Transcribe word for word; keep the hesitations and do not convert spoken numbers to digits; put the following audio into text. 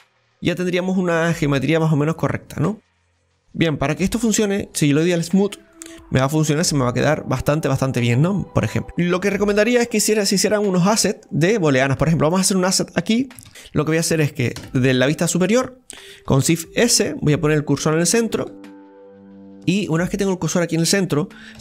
ya tendríamos una geometría más o menos correcta, ¿no? Bien, para que esto funcione, si yo le doy al smooth, me va a funcionar, se me va a quedar bastante, bastante bien, ¿no? Por ejemplo, lo que recomendaría es que hiciera, se hicieran unos assets de booleanas. Por ejemplo, vamos a hacer un asset aquí. Lo que voy a hacer es que de la vista superior, con Shift S, voy a poner el cursor en el centro. Y una vez que tengo el cursor aquí en el centro,